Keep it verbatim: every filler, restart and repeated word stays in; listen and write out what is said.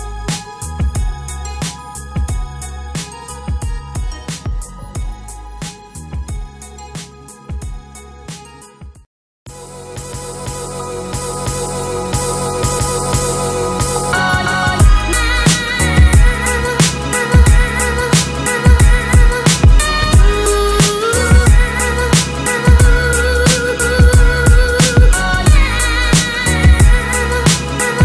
(no speech)